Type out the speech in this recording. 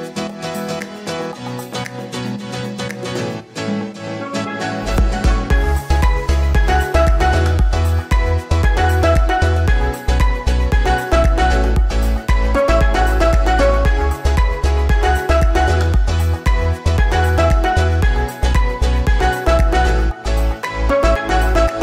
(no speech)